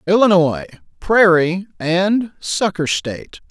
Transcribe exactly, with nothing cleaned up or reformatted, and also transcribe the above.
Illinois, Prairie, and Sucker State.